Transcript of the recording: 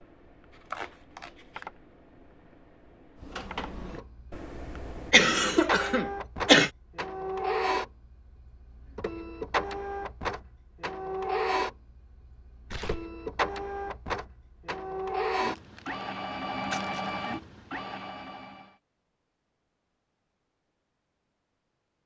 (no speech)